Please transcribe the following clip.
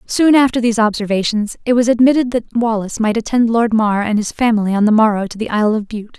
Soon after these observations, it was admitted that Wallace might attend Lord Mar and his family on the morrow to the Isle of Bute.